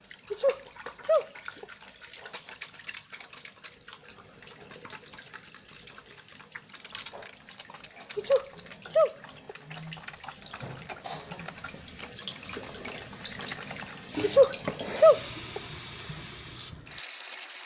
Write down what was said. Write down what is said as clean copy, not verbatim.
(no speech)